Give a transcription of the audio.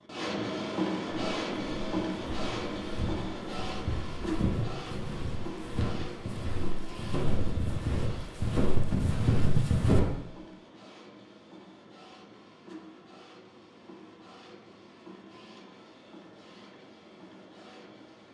(no speech)